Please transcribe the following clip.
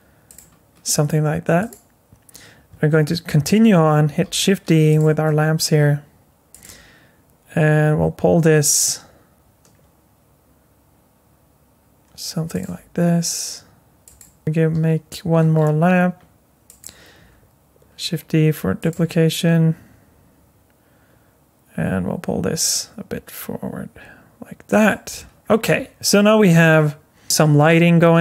something like that. We're going to continue on, hit Shift D with our lamps here, and we'll pull this something like this. Make one more lamp, Shift D for duplication, and we'll pull this a bit forward like that. Okay, so now we have some lighting going